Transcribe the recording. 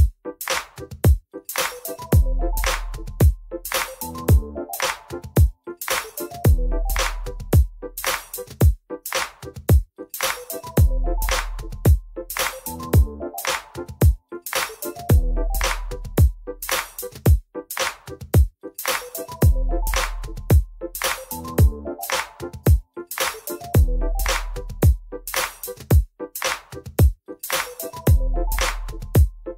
(no speech)